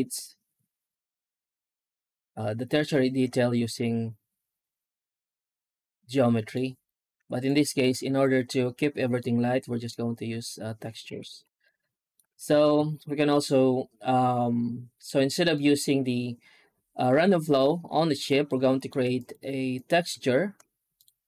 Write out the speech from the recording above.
It's the tertiary detail using geometry. But in this case, in order to keep everything light, we're just going to use textures. So we can also, so instead of using the random flow on the ship, we're going to create a texture